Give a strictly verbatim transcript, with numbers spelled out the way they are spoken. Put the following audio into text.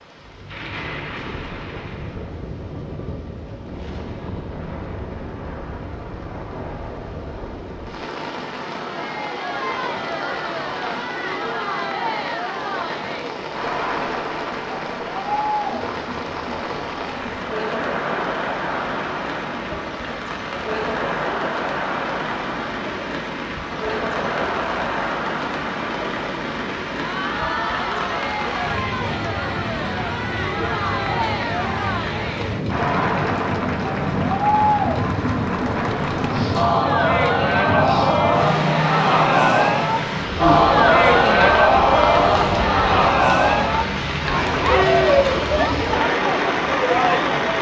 (no speech)